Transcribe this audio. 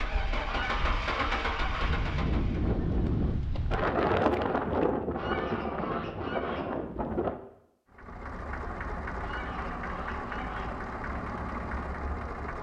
(no speech)